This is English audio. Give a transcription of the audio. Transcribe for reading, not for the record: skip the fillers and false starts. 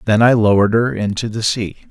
Then I lowered her into the sea.